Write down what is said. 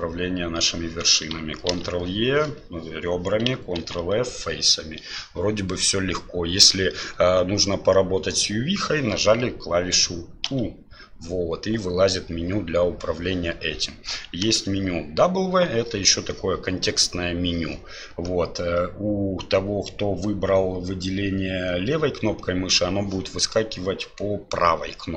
управления нашими вершинами. Ctrl-E ребрами, Ctrl-F фейсами. Вроде бы все легко. Если нужно поработать с UV-хой, нажали клавишу U. Вот, и вылазит меню для управления этим. Есть меню W, это еще такое контекстное меню. Вот, у того, кто выбрал выделение левой кнопкой мыши, оно будет выскакивать по правой кнопке.